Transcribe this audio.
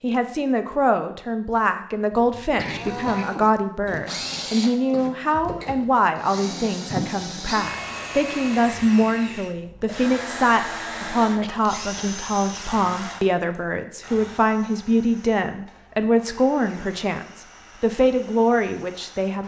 He had seen the crow turn black and the goldfinch become a gaudy bird, and he knew how and why all these things had come to pass. Thinking thus mournfully, the phoenix sat upon the top of the tallest palm. The other birds, who would find his beauty dim, and would scorn, perchance, the faded glory which they had